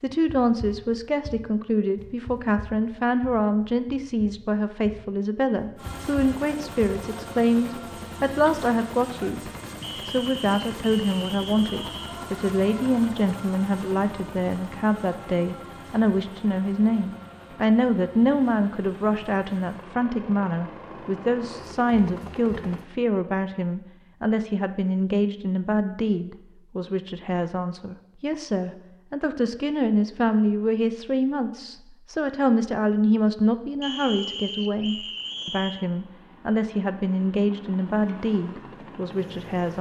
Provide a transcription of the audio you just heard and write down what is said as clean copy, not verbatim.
The 2 dances were scarcely concluded before Catherine found her arm gently seized by her faithful Isabella, who in great spirits exclaimed, "At last I have got you." So with that I told him what I wanted, that a lady and a gentleman had alighted there in a cab that day, and I wished to know his name. I know that no man could have rushed out in that frantic manner, with those signs of guilt and fear about him, unless he had been engaged in a bad deed, was Richard Hare's answer. "Yes, sir, and Dr. Skinner and his family were here 3 months, so I tell Mr. Allen he must not be in a hurry to get away about him, unless he had been engaged in a bad deed," was Richard Hare's